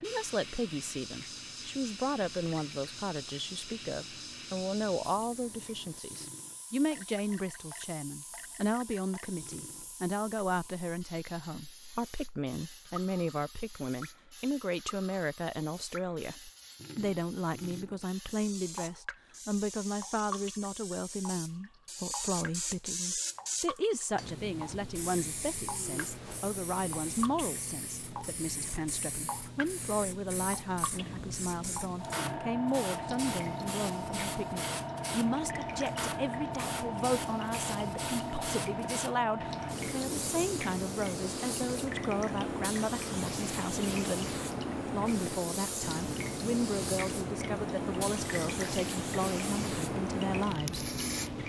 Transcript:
You must let Peggy see them. She was brought up in one of those cottages you speak of, and will know all their deficiencies. You make Jane Bristol chairman, and I'll be on the committee, and I'll go after her and take her home. Our picked men, and many of our picked women, immigrate to America and Australia. They don't like me because I'm plainly dressed, and because my father is not a wealthy man, thought Florrie bitterly. There is such a thing as letting one's aesthetic sense override one's moral sense, said Mrs. Panstreppon. When Florrie, with a light heart and a happy smile, had gone, came Maud, sunburnt and blown from her picnic. You must object to every doubtful vote on our side that can possibly be disallowed. They are the same kind of roses as those which grow about Grandmother Hamilton's house in England. Long before that time, Winborough girls had discovered that the Wallace girls were taking Florrie Humphrey into their lives.